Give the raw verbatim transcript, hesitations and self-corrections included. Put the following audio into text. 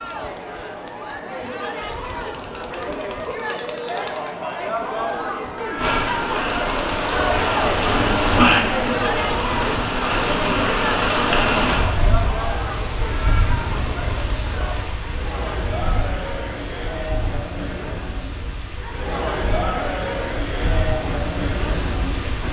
(no speech)